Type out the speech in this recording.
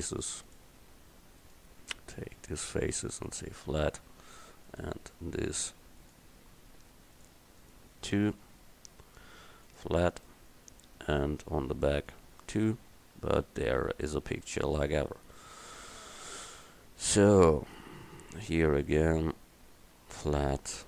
take these faces and say flat, and this 2 flat, and on the back 2, but there is a picture like ever. So here again, flat,